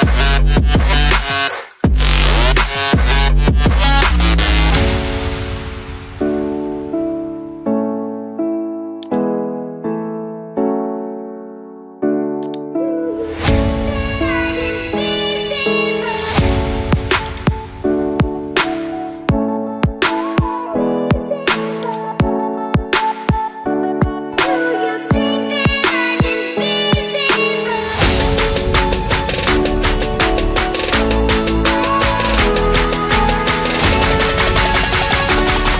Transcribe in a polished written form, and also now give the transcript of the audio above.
(no speech)